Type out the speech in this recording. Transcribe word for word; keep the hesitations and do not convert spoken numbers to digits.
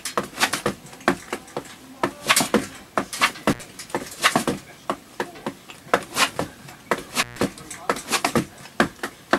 (no speech)